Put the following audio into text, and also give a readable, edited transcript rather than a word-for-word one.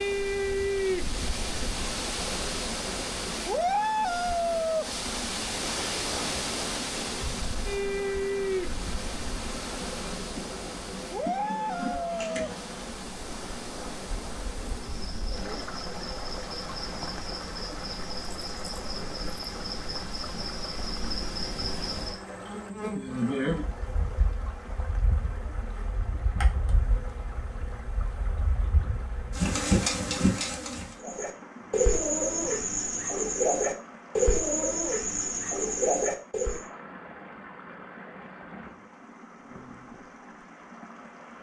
(no speech)